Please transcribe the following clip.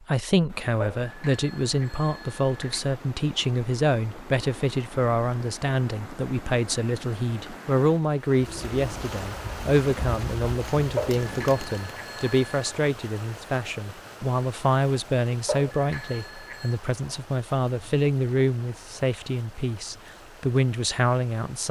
I think, however, that it was in part the fault of certain teaching of his own, better fitted for our understanding, that we paid so little heed. Were all my griefs of yesterday overcome and on the point of being forgotten, to be frustrated in this fashion, while the fire was burning so brightly, and the presence of my father filling the room with safety and peace, the wind was howling outside,